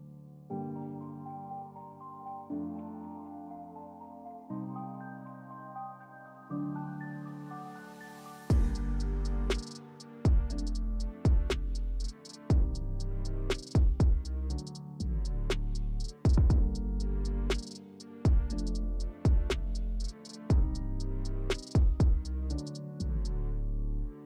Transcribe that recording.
(no speech)